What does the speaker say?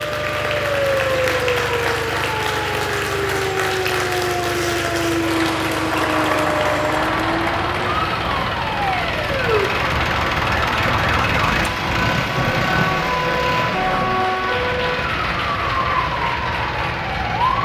(no speech)